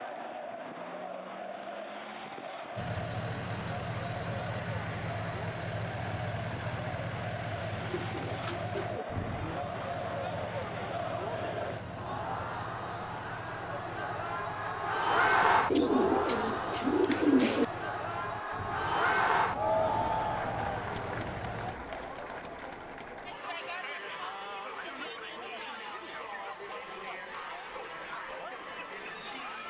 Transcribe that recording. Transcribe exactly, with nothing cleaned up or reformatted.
(no speech)